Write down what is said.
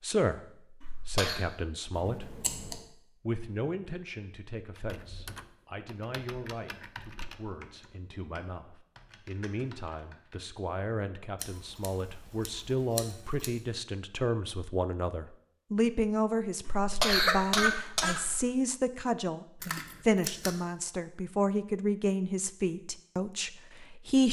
"Sir," said Captain Smollett, "with no intention to take offense, I deny your right to put words into my mouth." In the meantime, the squire and Captain Smollett were still on pretty distant terms with one another. Leaping over his prostrate body, I seized the cudgel and finished the monster before he could regain his feet. He